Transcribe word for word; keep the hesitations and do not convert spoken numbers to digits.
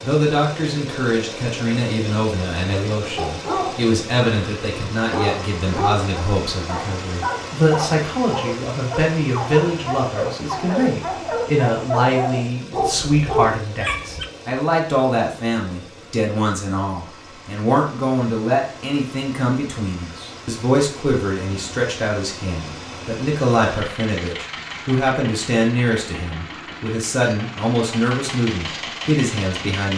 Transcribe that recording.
Though the doctors encouraged Katerina Ivanovna and Alyosha, it was evident that they could not yet give them positive hopes of recovery. The psychology of a bevy of village lovers is conveyed in a lively, sweethearted dance. I liked all that family, dead ones and all, and weren't going to let anything come between us. His voice quivered and he stretched out his hand, but Nikolai Parfenovich, who happened to stand nearest to him, with a sudden, almost nervous movement, hid his hands behind